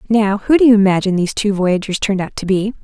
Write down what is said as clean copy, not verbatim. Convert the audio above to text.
Now, who do you imagine these two Voyagers turned out to be?